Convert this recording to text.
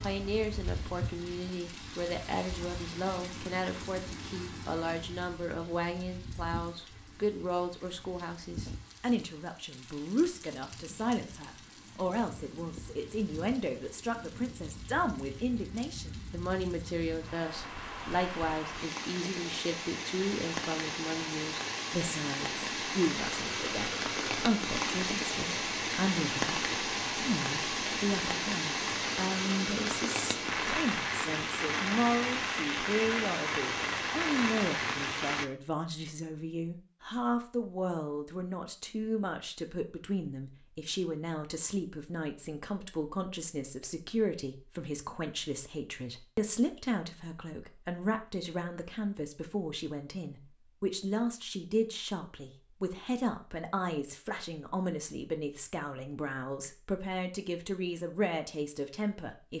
Pioneers in a poor community where the average wealth is low cannot afford to keep a large number of wagons, plows, good roads, or schoolhouses. An interruption brusque enough to silence her. Or else it was its innuendo that struck the princess dumb with indignation. The money material thus, likewise, is easily shifted to and from its money use. Besides, you mustn't forget, unfortunately, under that, the upper hand, and a sustained sense of moral superiority. Unearthly clever advantages over you. Half the world were not too much to put between them if she were now to sleep of nights in comfortable consciousness of security from his quenchless hatred. She slipped out of her cloak and wrapped it around the canvas before she went in, which last she did sharply, with head up and eyes flashing ominously beneath scowling brows, prepared to give Therese a rare taste of temper if